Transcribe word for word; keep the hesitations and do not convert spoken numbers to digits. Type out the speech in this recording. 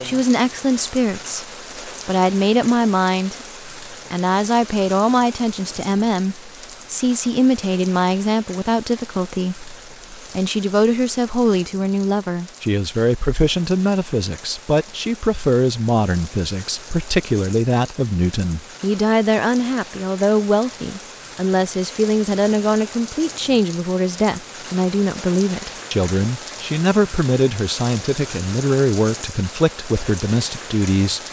She was in excellent spirits, but I had made up my mind, and as I paid all my attentions to M M, C C imitated my example without difficulty, and she devoted herself wholly to her new lover. She is very proficient in metaphysics, but she prefers modern physics, particularly that of Newton. He died there unhappy, although wealthy, unless his feelings had undergone a complete change before his death, and I do not believe it. Children, she never permitted her scientific and literary work to conflict with her domestic duties,